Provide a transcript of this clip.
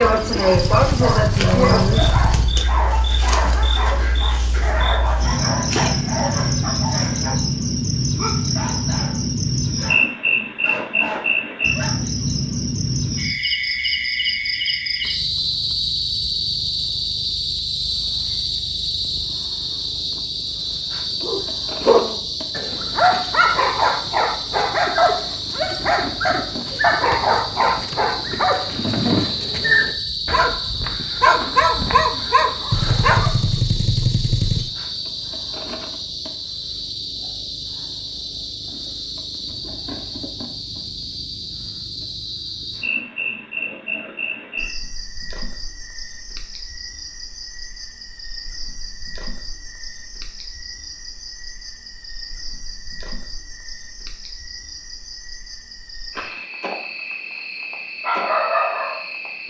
Pode fazer assim.